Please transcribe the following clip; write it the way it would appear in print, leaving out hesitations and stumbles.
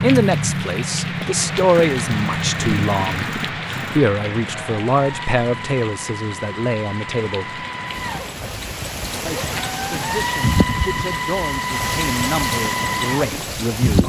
In the next place, the story is much too long. Here I reached for a large pair of tailor's scissors that lay on the table. The tradition which adorns this same number of great reviews.